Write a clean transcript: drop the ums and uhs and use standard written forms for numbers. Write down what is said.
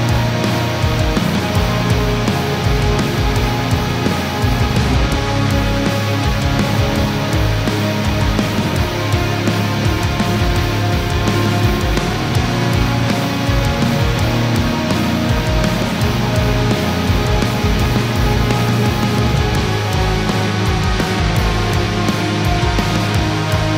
(no speech)